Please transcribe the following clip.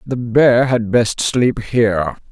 The bear had best sleep here.